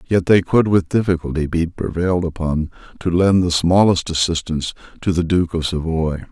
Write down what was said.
Yet they could with difficulty be prevailed upon to lend the smallest assistance to the Duke of Savoy.